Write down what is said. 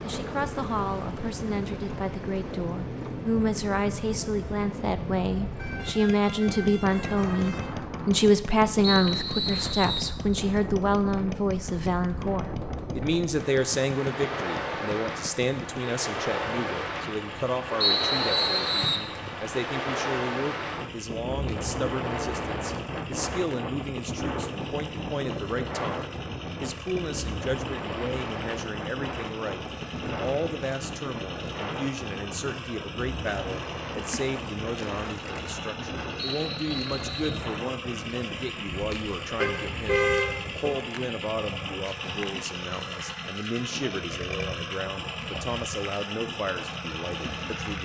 As she crossed the hall, a person entered it by the great door, whom, as her eyes hastily glanced that way, she imagined to be Montoni, and she was passing on with quicker steps, when she heard the well-known voice of Valancourt. "It means that they are sanguine of victory, and they want to stand between us and Chattanooga, so they can cut off our retreat after we're beaten, as they think we surely will be. His long and stubborn resistance, his skill in moving his troops from point to point at the right time, his coolness and judgment in weighing and measuring everything right, in all the vast turmoil, confusion, and uncertainty of a great battle, had saved the Northern army from destruction. It won't do you much good for one of his men to get you while you are trying to get him." A cold wind of autumn blew off the hills and mountains, and the men shivered as they lay on the ground, but Thomas allowed no fires to be lighted, but drew